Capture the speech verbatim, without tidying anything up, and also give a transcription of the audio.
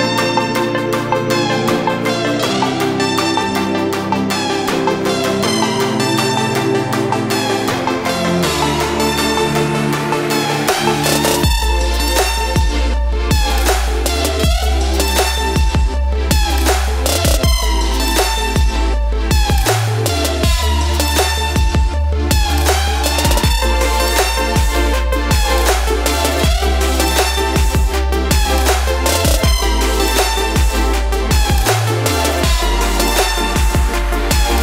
(no speech)